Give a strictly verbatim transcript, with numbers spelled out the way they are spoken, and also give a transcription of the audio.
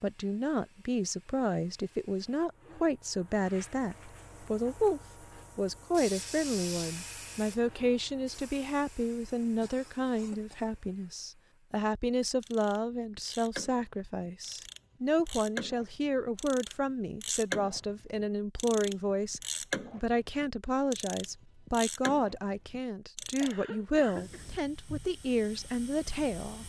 But do not be surprised if it was not quite so bad as that, for the wolf was quite a friendly one. My vocation is to be happy with another kind of happiness, the happiness of love and self-sacrifice. No one shall hear a word from me, said Rostov in an imploring voice, but I can't apologize. By God, I can't. Do what you will. Content with the ears and the tail.